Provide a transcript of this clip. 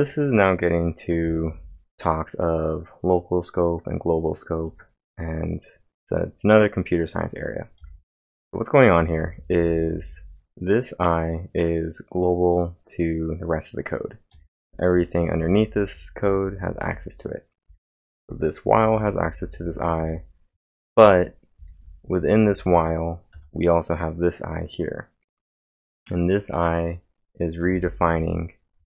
This is now getting to talks of local scope and global scope, and so it's another computer science area. What's going on here is this I is global to the rest of the code. Everything underneath this code has access to it. This while has access to this I, but within this while we also have this I here. And this I is redefining